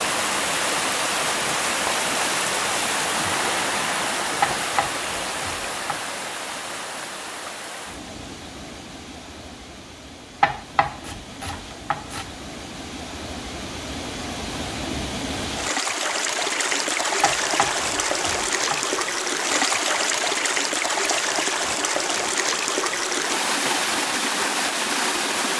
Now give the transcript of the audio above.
(no speech)